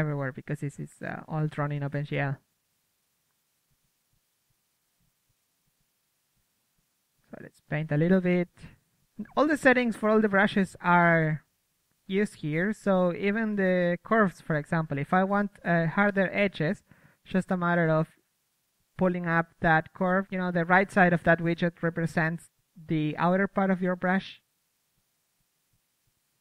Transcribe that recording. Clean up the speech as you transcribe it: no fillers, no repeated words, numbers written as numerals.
everywhere because this is all drawn in OpenGL. So let's paint a little bit. All the settings for all the brushes are used here. So even the curves, for example, if I want harder edges, just a matter of pulling up that curve. You know, the right side of that widget represents the outer part of your brush.